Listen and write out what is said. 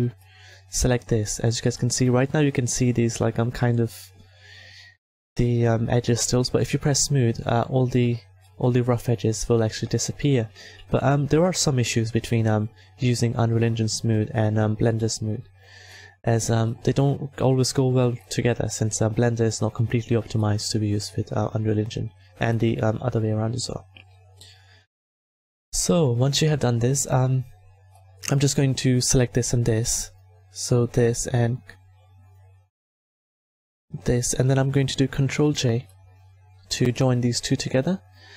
select this. As you guys can see right now, you can see these like kind of the edges still, but if you press smooth, all the rough edges will actually disappear. But there are some issues between using Unreal Engine Smooth and Blender Smooth, as they don't always go well together, since Blender is not completely optimized to be used with Unreal Engine, and the other way around as well. So once you have done this, I'm just going to select this and this, so this and this, and then I'm going to do Ctrl J to join these two together.